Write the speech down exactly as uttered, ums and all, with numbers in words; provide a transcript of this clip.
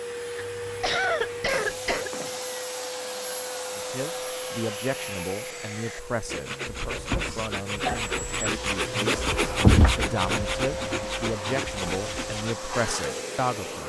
The objectionable, and the oppressive. The personal pronoun in English has the case, the dominative, the objectionable, and the oppressive. Geography.